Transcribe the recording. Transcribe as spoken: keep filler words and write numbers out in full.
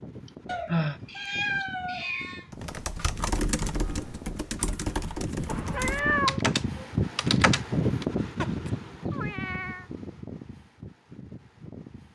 (no speech)